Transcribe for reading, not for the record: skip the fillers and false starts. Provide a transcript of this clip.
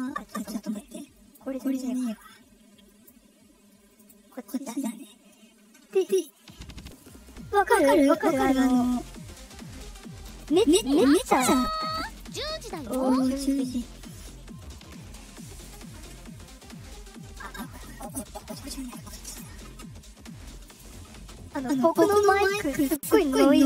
ちょっと待って。これじゃねえよ。こっちだね。わかるめっちゃ10時だよ。10時。ここのマイクすっごいノイ